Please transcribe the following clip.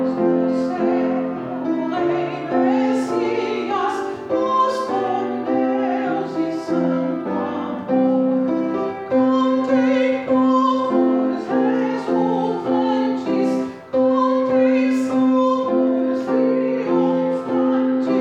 (no speech)